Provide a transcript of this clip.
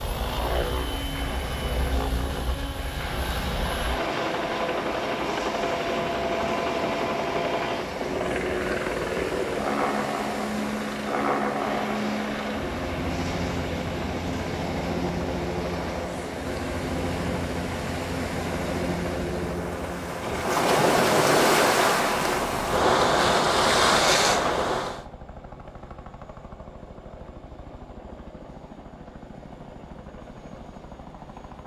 (no speech)